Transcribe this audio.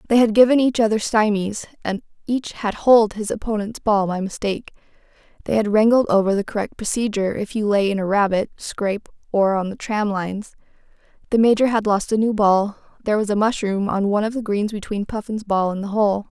They had given each other stymies, and each had holed his opponent's ball by mistake. They had wrangled over the correct procedure if you lay in a rabbit, scrape, or on the tram lines. The Major had lost a new ball. There was a mushroom on one of the greens between Puffin's ball and the hole.